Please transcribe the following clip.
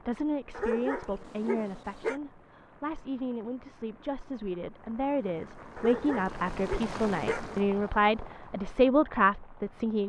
Doesn't it experience both anger and affection? Last evening it went to sleep just as we did, and there it is, waking up after a peaceful night. Minion replied, "A disabled craft that's sinking